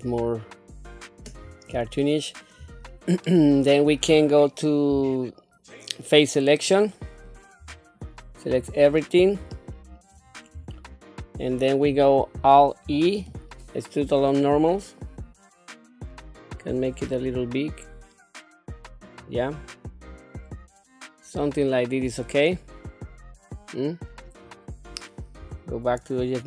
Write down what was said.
more cartoonish. Then we can go to face selection, select everything, and then we go Alt E, extrude along normals. Can make it a little big, yeah, something like this is okay. Go back to the